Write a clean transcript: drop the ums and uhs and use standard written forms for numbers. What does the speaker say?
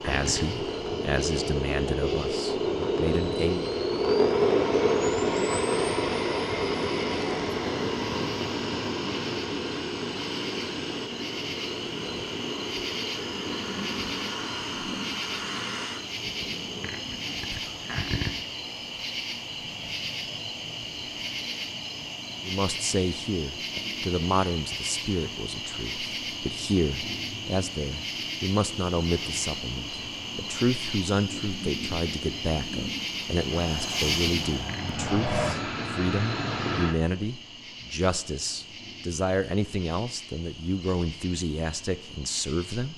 Has he, as is demanded of us, made an ape? We must say here, to the moderns the spirit was a truth, but here, as there, we must not omit the supplement, a truth whose untruth they tried to get back of, and at last they really do. Truth, freedom, humanity, justice. Desire anything else than that you grow enthusiastic and serve them?